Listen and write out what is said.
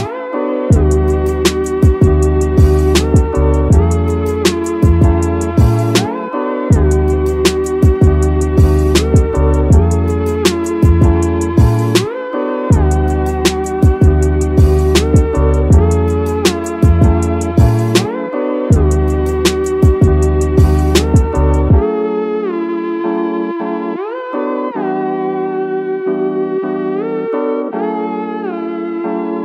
(no speech)